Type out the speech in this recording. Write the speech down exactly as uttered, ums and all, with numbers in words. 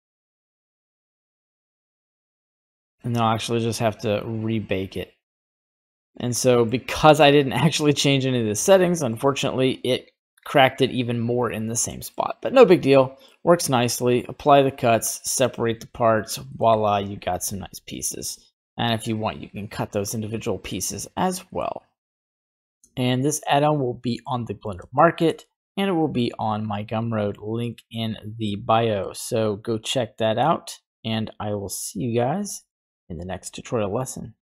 And then I'll actually just have to rebake it. And so because I didn't actually change any of the settings, unfortunately, it cracked it even more in the same spot. But no big deal. Works nicely. Apply the cuts, separate the parts. Voila, you got some nice pieces. And if you want, you can cut those individual pieces as well. And this add-on will be on the Blender Market, and it will be on my Gumroad, link in the bio. So go check that out, and I will see you guys in the next tutorial lesson.